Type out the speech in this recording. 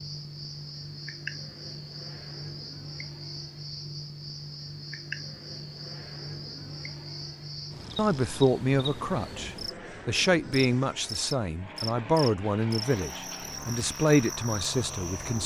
I bethought me of a crutch, the shape being much the same, and I borrowed one in the village and displayed it to my sister with